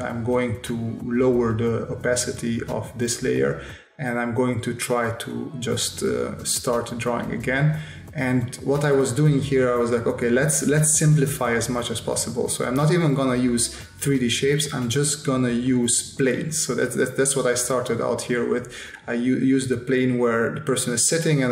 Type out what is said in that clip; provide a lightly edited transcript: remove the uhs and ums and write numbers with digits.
I'm going to lower the opacity of this layer, and I'm going to try to just start drawing again. And what I was doing here, I was like, okay, let's simplify as much as possible. So I'm not even gonna use 3D shapes, I'm just gonna use planes. So that's what I started out here with. I use the plane where the person is sitting, and